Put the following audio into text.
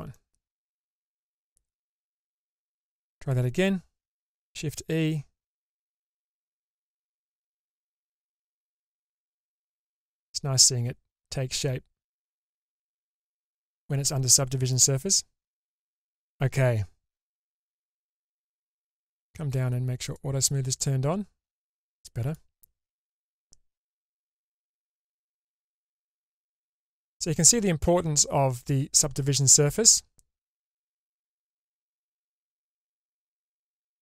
one. Try that again. Shift E. It's nice seeing it take shape when it's under subdivision surface. Okay. Come down and make sure auto smooth is turned on. It's better. So you can see the importance of the subdivision surface.